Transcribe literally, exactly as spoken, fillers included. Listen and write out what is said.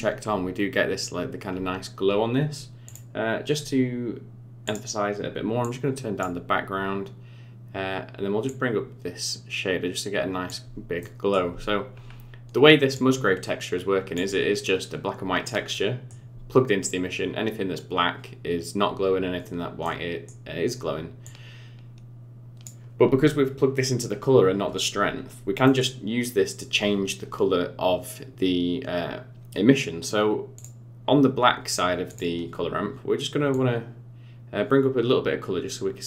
checked on, we do get this like the kind of nice glow on this. Uh, just to emphasize it a bit more, I'm just going to turn down the background, uh, and then we'll just bring up this shader just to get a nice big glow. So the way this Musgrave texture is working is it is just a black and white texture plugged into the emission. Anything that's black is not glowing, and anything that white it, uh, is glowing. But because we've plugged this into the color and not the strength, we can just use this to change the color of the uh, emission. So on the black side of the color ramp, we're just going to want to uh, bring up a little bit of color just so we can